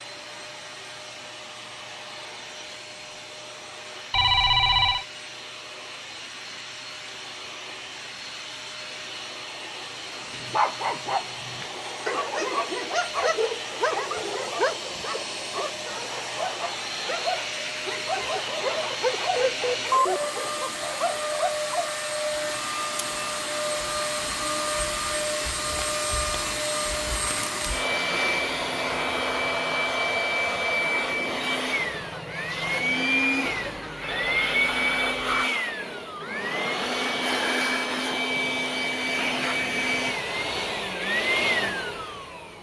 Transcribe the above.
(no speech)